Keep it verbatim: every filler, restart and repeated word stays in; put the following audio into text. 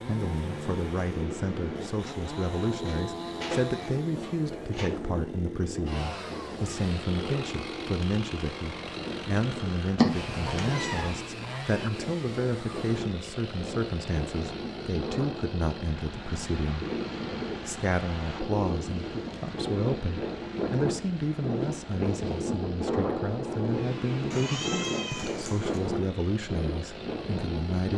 handling for the right and center socialist revolutionaries said that they refused to take part in the proceeding. The same from Genscher for the Mensheviki, and from the Menshevik internationalists that until the verification of certain circumstances, they too could not enter the proceeding. Scattering applause and rooftops were open, and there seemed even less uneasiness in the street crowds than there had been the day before. Socialist revolutionaries in the United